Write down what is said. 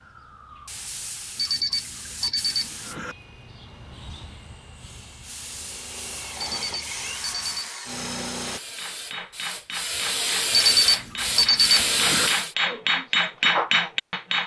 (no speech)